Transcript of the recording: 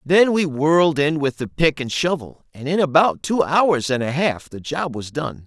Then we whirled in with the pick and shovel, and in about 2.5 hours, the job was done.